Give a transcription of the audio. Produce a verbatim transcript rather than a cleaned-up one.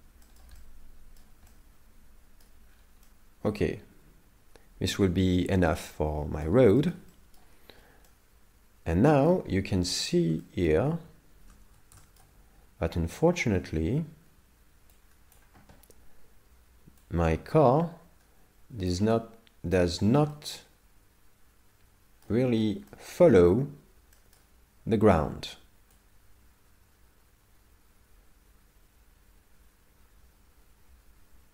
Okay, this will be enough for my road. And now you can see here that unfortunately my car does not does not really follow the ground.